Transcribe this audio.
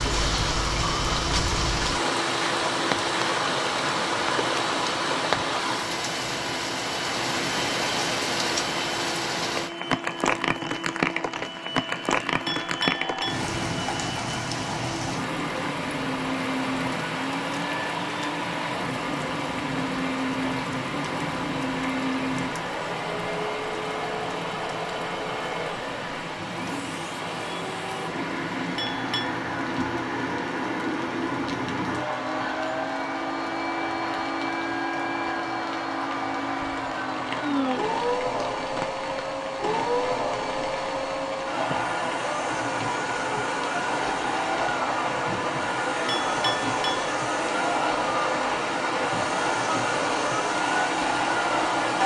(no speech)